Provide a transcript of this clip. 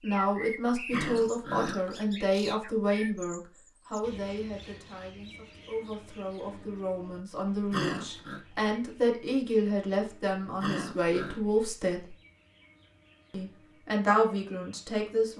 Now it must be told of Ottar and they of the Wainburg, how they had the tidings of the overthrow of the Romans on the ridge, and that Egil had left them on his way to Wulfstead. And thou, Wiglund, take this